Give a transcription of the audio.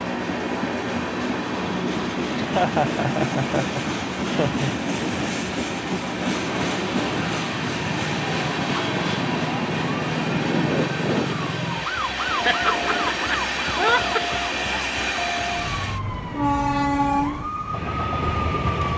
(no speech)